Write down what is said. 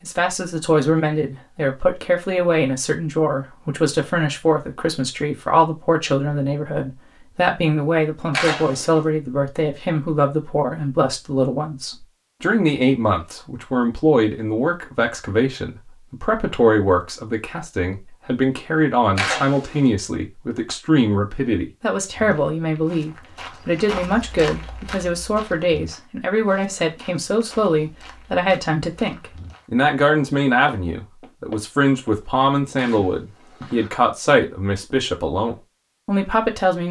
As fast as the toys were mended, they were put carefully away in a certain drawer, which was to furnish forth a Christmas tree for all the poor children of the neighborhood, that being the way the Plumfield boys celebrated the birthday of Him who loved the poor and blessed the little ones. During the 8 months which were employed in the work of excavation, the preparatory works of the casting had been carried on simultaneously with extreme rapidity. That was terrible, you may believe, but it did me much good, because it was sore for days, and every word I said came so slowly that I had time to think. In that garden's main avenue, that was fringed with palm and sandalwood, he had caught sight of Miss Bishop alone. Only Papa tells me